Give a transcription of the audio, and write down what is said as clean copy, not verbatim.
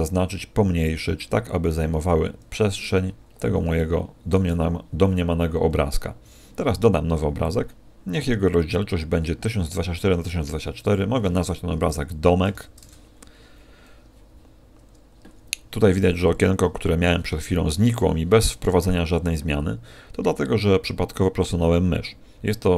zaznaczyć, pomniejszyć, tak aby zajmowały przestrzeń tego mojego domniemanego obrazka. Teraz dodam nowy obrazek. Niech jego rozdzielczość będzie 1024 na 1024. Mogę nazwać ten obrazek domek. Tutaj widać, że okienko, które miałem przed chwilą, znikło mi bez wprowadzenia żadnej zmiany. To dlatego, że przypadkowo przesunąłem mysz. Jest to